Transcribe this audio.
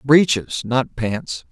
breeches, not pants.